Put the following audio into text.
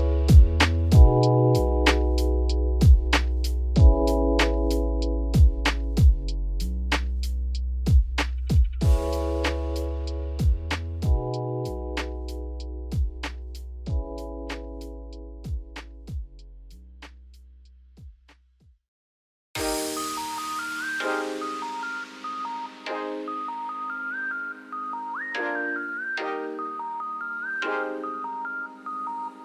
(no speech)